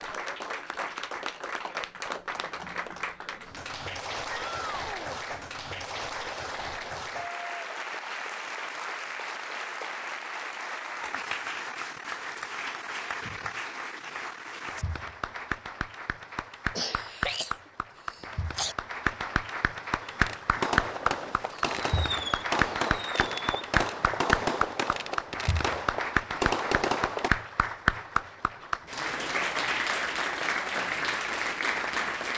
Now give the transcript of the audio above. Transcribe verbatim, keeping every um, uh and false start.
(no speech)